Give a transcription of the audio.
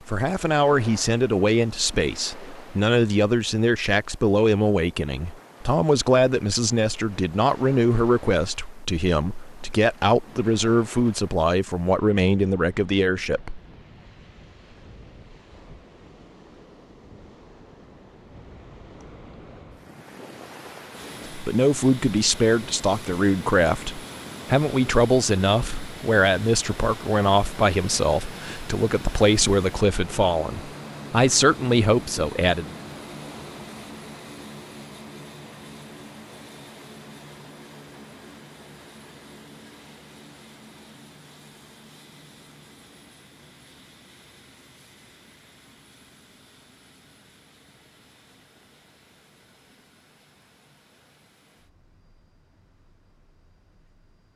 For half an hour, he sent it away into space, none of the others in their shacks below him awakening. Tom was glad that Mrs. Nestor did not renew her request to him to get out the reserve food supply from what remained in the wreck of the airship. But no food could be spared to stock the rude craft. "Haven't we troubles enough?" Whereat Mr. Parker went off by himself to look at the place where the cliff had fallen. "I certainly hope so," added.